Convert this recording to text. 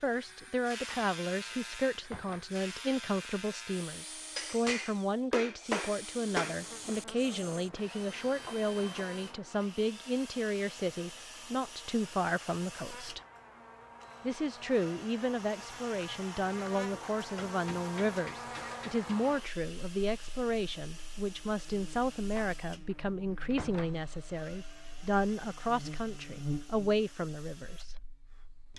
First, there are the travelers who skirt the continent in comfortable steamers, going from one great seaport to another and occasionally taking a short railway journey to some big interior city not too far from the coast. This is true even of exploration done along the courses of unknown rivers. It is more true of the exploration, which must in South America become increasingly necessary, done across country, away from the rivers.